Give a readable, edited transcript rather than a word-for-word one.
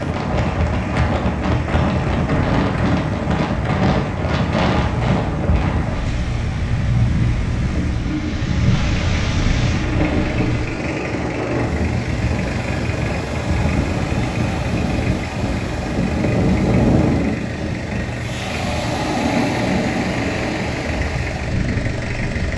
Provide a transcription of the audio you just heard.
(no speech)